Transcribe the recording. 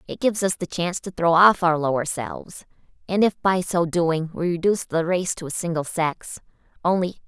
It gives us the chance to throw off our lower selves. And if by so doing we reduce the race to a single sex, only